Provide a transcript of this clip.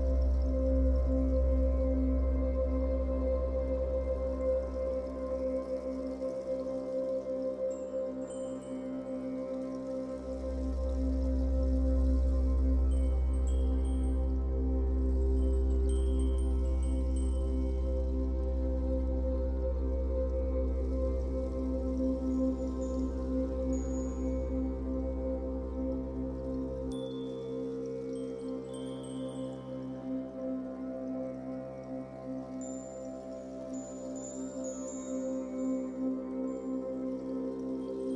(no speech)